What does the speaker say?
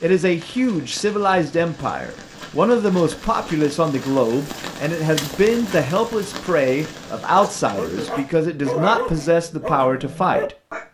It is a huge civilized empire, one of the most populous on the globe, and it has been the helpless prey of outsiders because it does not possess the power to fight.